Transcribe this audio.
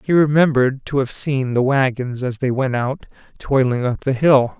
He remembered to have seen the wagons as they went out, toiling up the hill.